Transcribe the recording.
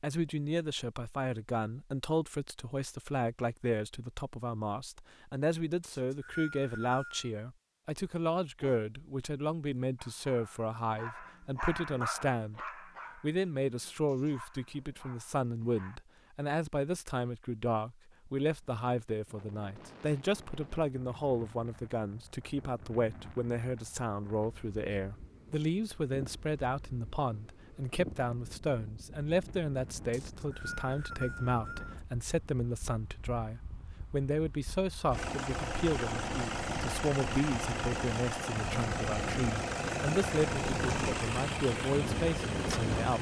As we drew near the ship, I fired a gun and told Fritz to hoist the flag like theirs to the top of our mast, and as we did so, the crew gave a loud cheer. I took a large gourd, which had long been meant to serve for a hive, and put it on a stand. We then made a straw roof to keep it from the sun and wind, and as by this time it grew dark, we left the hive there for the night. They had just put a plug in the hole of one of the guns to keep out the wet when they heard a sound roll through the air. The leaves were then spread out in the pond and kept down with stones, and left there in that state till it was time to take them out and set them in the sun to dry, when they would be so soft that we could peel them with ease. A swarm of bees had built their nests in the trunk of our tree, and this led me to think that there might be a void space in it somewhere else.